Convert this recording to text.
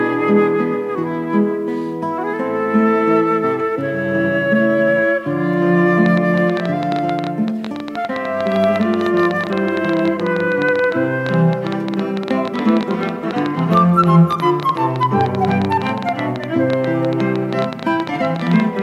(no speech)